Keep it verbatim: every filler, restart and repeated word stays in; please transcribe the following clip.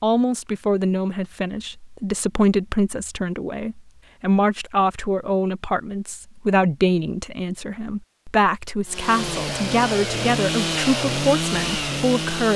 Almost before the gnome had finished, the disappointed princess turned away and marched off to her own apartments without deigning to answer him. Back to his castle to gather together a troop of horsemen full of courage